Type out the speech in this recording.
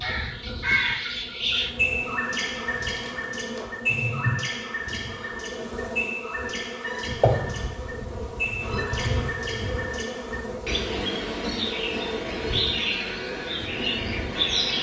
(no speech)